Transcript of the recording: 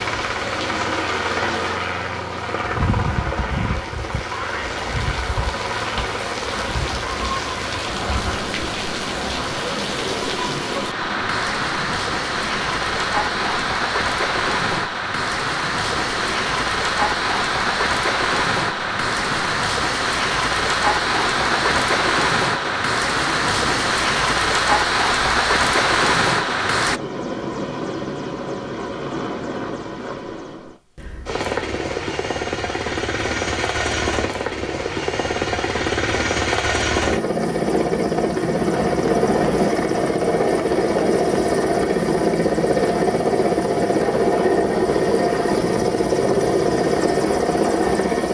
(no speech)